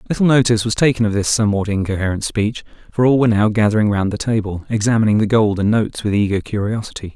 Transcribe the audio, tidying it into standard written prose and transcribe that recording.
Little notice was taken of this somewhat incoherent speech, for all were now gathering round the table, examining the gold and notes with eager curiosity.